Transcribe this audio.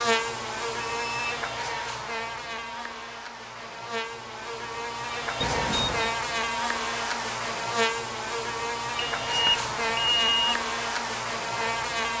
(no speech)